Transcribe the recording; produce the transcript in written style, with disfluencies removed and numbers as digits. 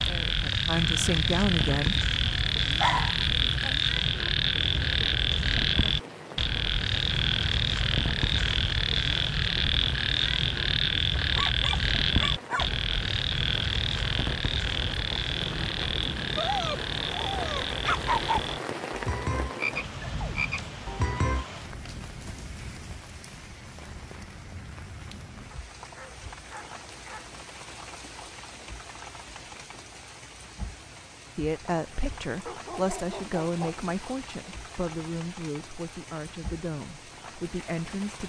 Time to sink down again. See it a picture, lest I should go and make my fortune. Above the room's roof was the arch of the dome, with the entrance to